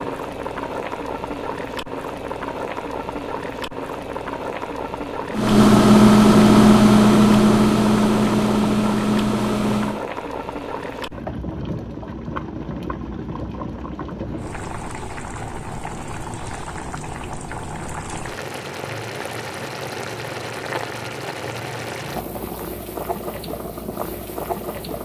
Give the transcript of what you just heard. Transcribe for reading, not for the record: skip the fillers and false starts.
(no speech)